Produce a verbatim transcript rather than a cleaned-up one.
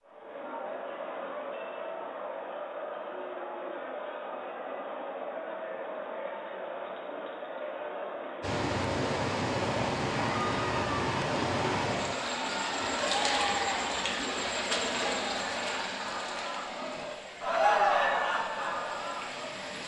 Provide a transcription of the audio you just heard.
(no speech)